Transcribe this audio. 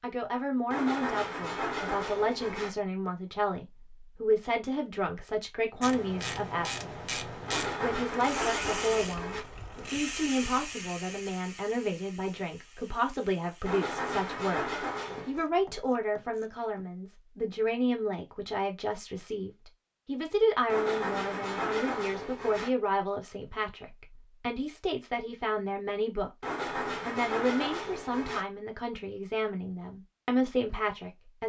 I grow ever more and more doubtful about the legend concerning Monticelli, who is said to have drunk such great quantities of absinthe. With his life thus before one, it seems to me impossible that a man enervated by drink could possibly have produced such work. You will write to order from the Cullermans the Geranium Lake which I have just received. He visited Ireland more than 100 years before the arrival of St. Patrick, and he states that he found there many books, and that he remained for some time in the country examining them. The time of St. Patrick, as M.